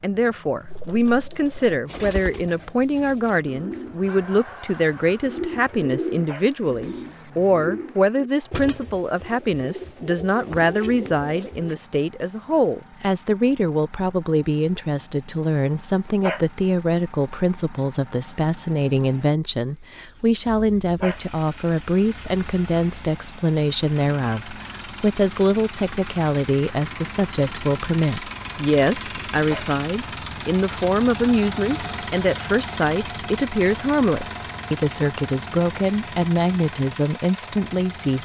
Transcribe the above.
And therefore, we must consider whether in appointing our guardians we would look to their greatest happiness individually, or whether this principle of happiness does not rather reside in the state as a whole. As the reader will probably be interested to learn something of the theoretical principles of this fascinating invention, we shall endeavor to offer a brief and condensed explanation thereof, with as little technicality as the subject will permit. Yes, I replied, in the form of amusement, and at first sight it appears harmless. The circuit is broken, and magnetism instantly ceases.